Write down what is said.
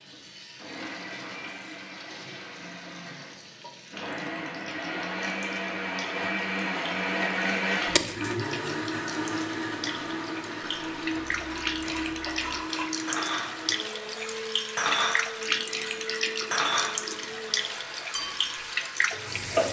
(no speech)